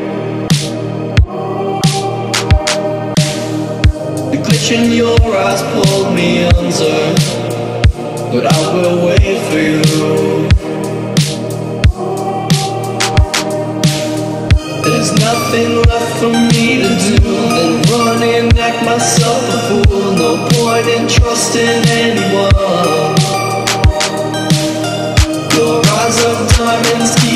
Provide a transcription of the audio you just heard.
The glitch in your eyes pulled me under, but I will wait for you. There's nothing left for me to do than run and act myself a fool. No point in trusting anyone. Your eyes of diamonds keep